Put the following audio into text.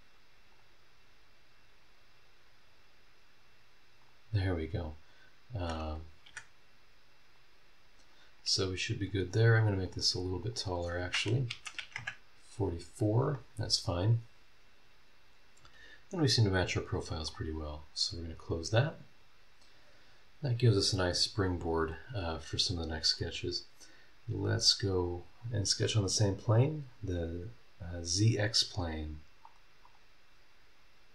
There we go. So we should be good there. I'm going to make this a little bit taller actually. 44, that's fine. And we seem to match our profiles pretty well. So we're going to close that. That gives us a nice springboard for some of the next sketches. Let's go and sketch on the same plane, the ZX plane.